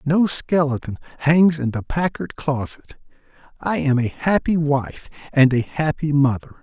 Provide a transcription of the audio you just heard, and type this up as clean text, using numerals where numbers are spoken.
No skeleton hangs in the Packard closet. I am a happy wife and a happy mother.